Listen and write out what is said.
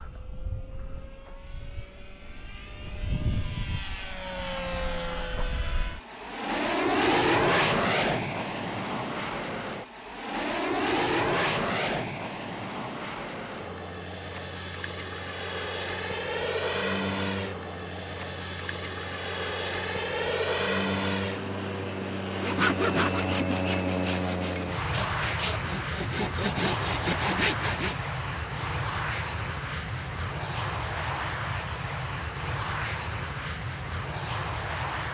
(no speech)